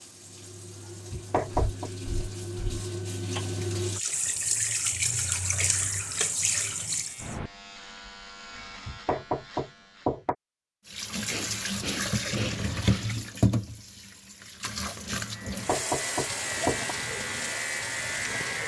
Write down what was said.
(no speech)